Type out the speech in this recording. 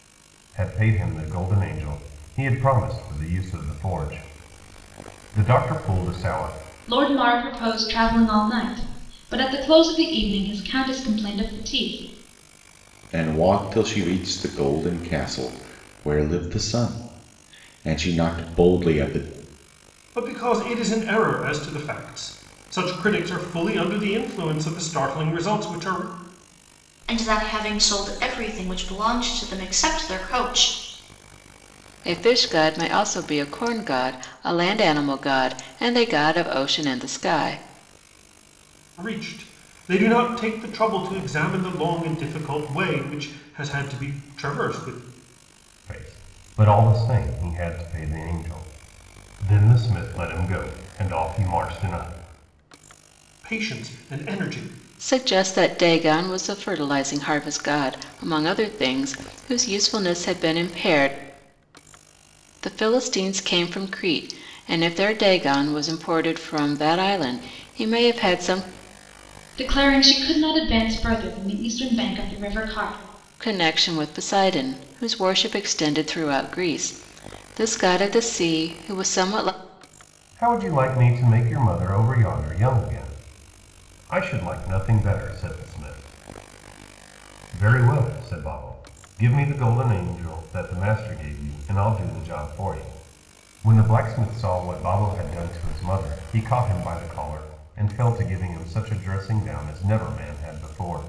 had paid him the golden angel he had promised for the use of the forge. The doctor pulled a salad. Lord Mar proposed travelling all night, but at the close of the evening his countess complained of fatigue, and walked till she reached the golden castle, where lived the sun. And she knocked boldly at the door. But because it is in error as to the facts, such critics are fully under the influence of the startling results which are... And that having sold everything which belongs to them except their coach. A fish god may also be a corn god, a land animal god, and a god of ocean and the sky. Reached. They do not take the trouble to examine the long and difficult way which has had to be traversed with faith. But all the same, he had to pay the angel. Then the smith let him go, and off he marched in a... Patience and energy suggests that Dagon was a fertilizing harvest god, among other things, whose usefulness had been impaired. The Philistines came from Crete, and if their Dagon was imported from that island, he may have had some... Declaring she could not advance further than the eastern bank of the river Kar. Connection with Poseidon, whose worship extended throughout Greece. This god of the sea, who was somewhat like... How would you like me to make your mother over yonder young again? I should like nothing better, said the smith. Very well, said Baubo. Give me the golden angel that the master gave you, and I'll do the job for you. When the blacksmith saw what Baubo had done to his mother, he caught him by the collar, and fell to giving him such a dressing down as never man had before.